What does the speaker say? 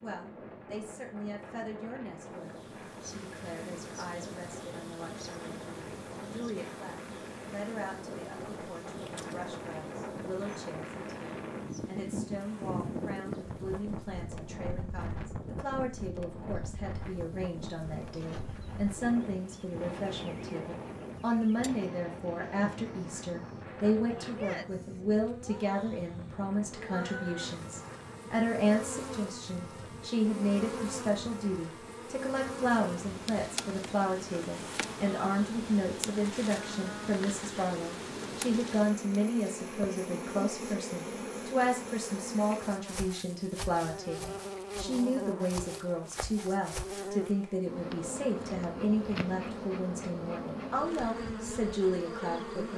Well, they certainly have feathered your nest well, she declared as her eyes rested on the luxury. Julia clapped, led her out to the ugly porch with its rush grass, willow chairs and tables, and its stone wall crowned with blooming plants and trailing vines. The flower table, of course, had to be arranged on that day, and some things for the refreshment table. On the Monday, therefore, after Easter, they went to work with a will to gather in the promised contributions. At her aunt's suggestion, she had made it her special duty to collect flowers and plants for the flower table, and armed with notes of introduction from Mrs. Barlow, she had gone to many a supposedly close person to ask for some small contribution to the flower table. She knew the ways of girls too well to think that it would be safe to have anything left for Wednesday morning. "Oh no," said Julia Cloud quickly.